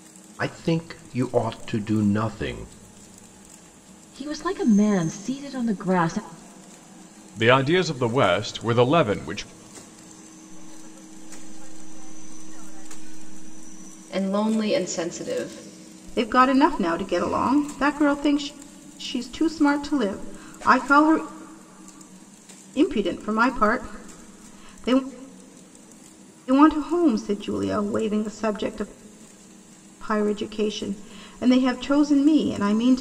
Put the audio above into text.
I think you ought to do nothing. He was like a man seated on the grass. The ideas of the West were the leaven which... And lonely and sensitive. They've got enough now to get along. That girl thinks she's too smart to live. I call her impudent for my part. They want a home, said Julia, waiving the subject of higher education. And they have chosen me, and I mean